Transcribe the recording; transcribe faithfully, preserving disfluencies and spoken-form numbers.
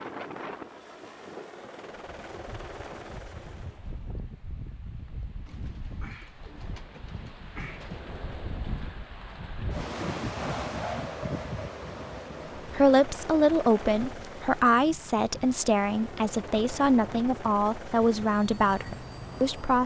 Her lips a little open, her eyes set and staring as if they saw nothing of all that was round about her. Most